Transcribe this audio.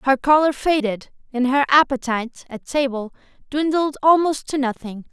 Her color faded, and her appetite at table dwindled almost to nothing.